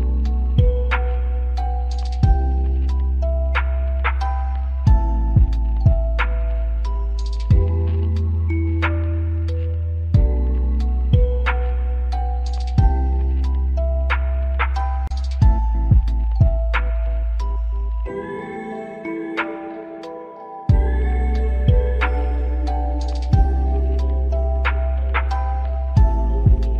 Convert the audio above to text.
(no speech)